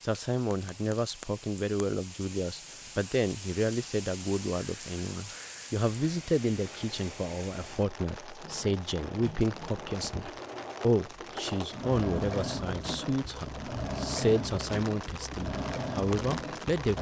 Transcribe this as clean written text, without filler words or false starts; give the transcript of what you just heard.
Sir Simon had never spoken very well of Julius, but then he rarely said a good word of anyone. "You have visited in the kitchen for over a fortnight," said Jane, weeping copiously. "Oh, she's on whatever side suits her," said Sir Simon testily. "However, let the